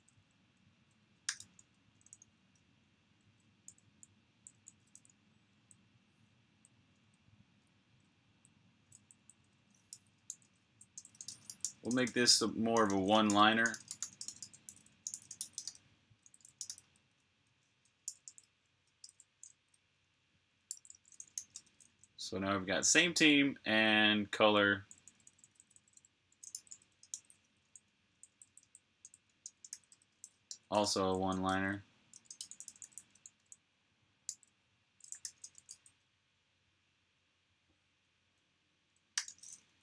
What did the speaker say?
We'll make this more of a one-liner. So now we've got same team and color. Also a one-liner.